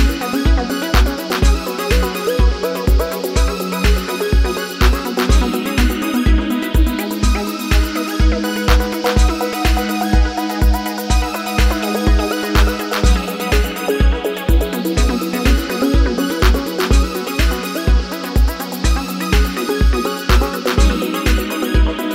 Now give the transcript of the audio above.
(no speech)